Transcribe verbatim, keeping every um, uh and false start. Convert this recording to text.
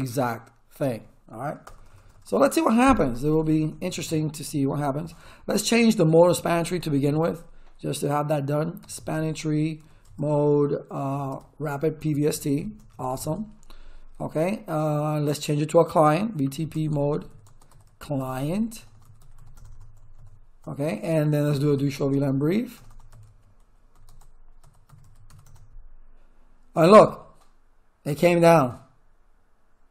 exact thing. All right. So let's see what happens. It will be interesting to see what happens. Let's change the mode of spanning tree to begin with, just to have that done. Spanning tree mode, uh, rapid P V S T. Awesome. Okay. Uh, let's change it to a client. B T P mode client. Okay. And then let's do a do show V LAN brief. And look, it came down.